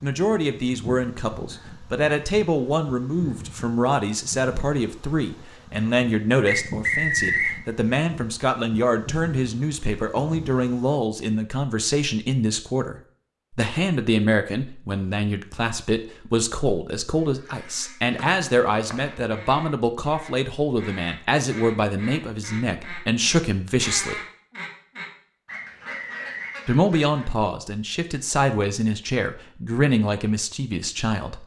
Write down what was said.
The majority of these were in couples, but at a table one removed from Roddy's sat a party of 3, and Lanyard noticed, or fancied, that the man from Scotland Yard turned his newspaper only during lulls in the conversation in this quarter. The hand of the American, when Lanyard clasped it, was cold as ice, and as their eyes met, that abominable cough laid hold of the man, as it were by the nape of his neck, and shook him viciously. De Morbihan paused and shifted sideways in his chair, grinning like a mischievous child.